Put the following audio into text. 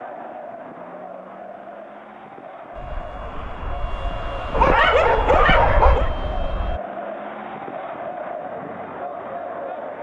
(no speech)